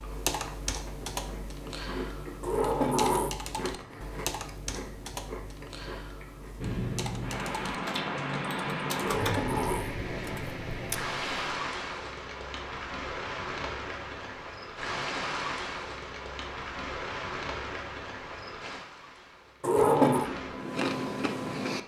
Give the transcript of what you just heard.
(no speech)